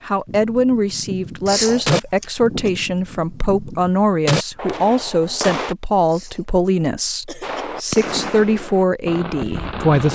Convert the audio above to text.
how Edwin received letters of exhortation from Pope Honorius, who also sent the pall to Paulinus. 634 AD. Why, the